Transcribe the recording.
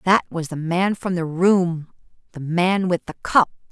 That was the man from the room, the man with the cup.